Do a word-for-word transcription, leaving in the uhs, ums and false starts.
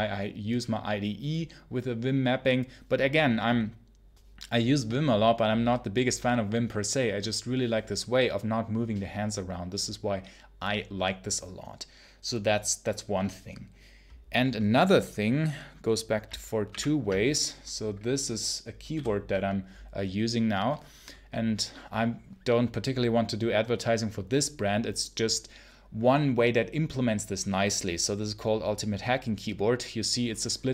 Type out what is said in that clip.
I use my I D E with a Vim mapping. But again, I'm I use Vim a lot, but I'm not the biggest fan of Vim per se. I just really like this way of not moving the hands around. This is why I like this a lot. So that's that's one thing. And another thing goes back to for two ways. So this is a keyboard that I'm uh, using now. And I don't particularly want to do advertising for this brand. It's just one way that implements this nicely. So this is called Ultimate Hacking Keyboard. You see it's a split